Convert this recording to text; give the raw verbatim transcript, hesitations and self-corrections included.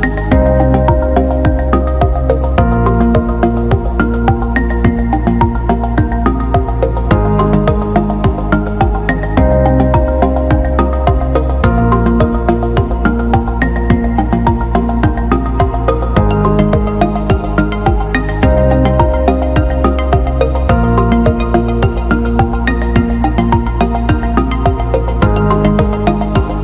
(no speech)